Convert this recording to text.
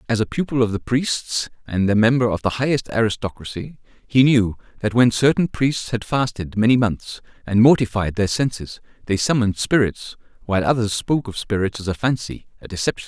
As a pupil of the priests and a member of the highest aristocracy, he knew that when certain priests had fasted many months and mortified their senses, they summoned spirits, while others spoke of spirits as a fancy, a deception.